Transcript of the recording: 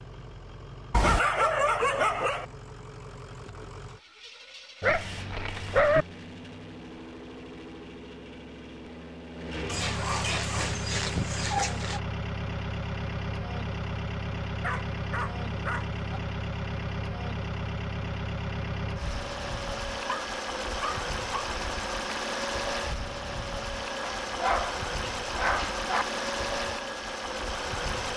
(no speech)